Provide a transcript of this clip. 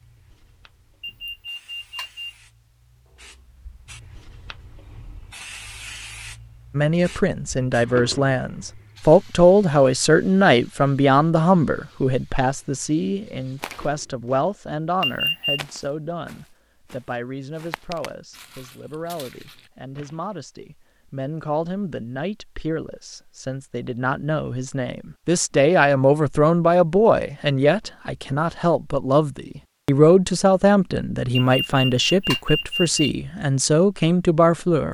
Many a prince in diverse lands. Folk told how a certain knight from beyond the Humber, who had passed the sea in quest of wealth and honor, had so done, that by reason of his prowess, his liberality, and his modesty, men called him the Knight Peerless, since they did not know his name. This day I am overthrown by a boy, and yet I cannot help but love thee. He rode to Southampton, that he might find a ship equipped for sea, and so came to Barfleur.